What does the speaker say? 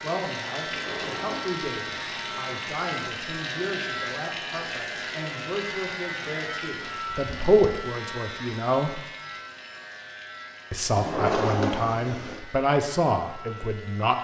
Well, now, the Humphrey Days, how scientists send years to galactic cluster, and Wordsworth was there too. The poet Wordsworth, you know. Myself at one time, but I saw it would not